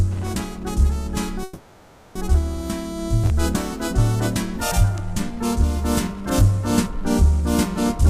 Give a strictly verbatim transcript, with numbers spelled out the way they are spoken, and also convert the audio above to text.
(no speech)